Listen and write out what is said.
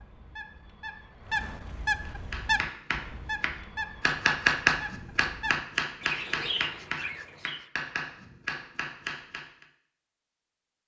(no speech)